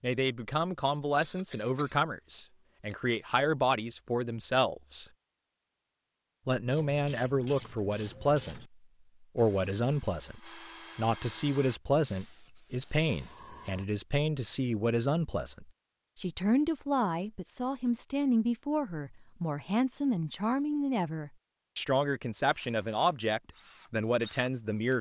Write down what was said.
May they become convalescents and overcomers, and create higher bodies for themselves. Let no man ever look for what is pleasant, or what is unpleasant. Not to see what is pleasant is pain, and it is pain to see what is unpleasant. She turned to fly, but saw him standing before her, more handsome and charming than ever. Stronger conception of an object than what attends the mere